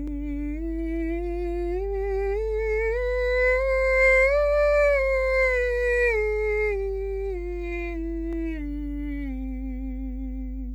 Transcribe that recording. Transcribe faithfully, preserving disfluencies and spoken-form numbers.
(no speech)